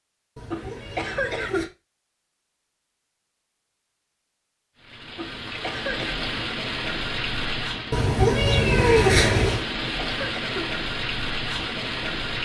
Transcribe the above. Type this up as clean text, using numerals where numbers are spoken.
(no speech)